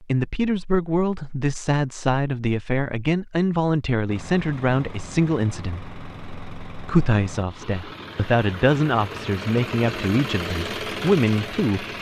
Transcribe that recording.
In the Petersburg world, this sad side of the affair again involuntarily centered round a single incident: Kutaisov's death. Without a dozen officers making up to each of them, women who,